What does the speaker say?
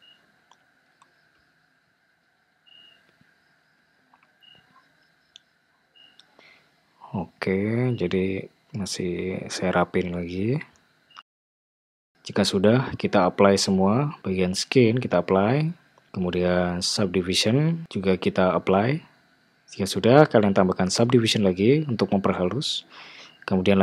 Oke, jadi masih saya rapin lagi. Jika sudah, kita apply semua. Bagian skin kita apply. Kemudian subdivision juga kita apply. Jika sudah, kalian tambahkan subdivision lagi untuk memperhalus. Kemudian